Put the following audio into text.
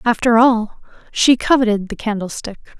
After all, she coveted the candlestick.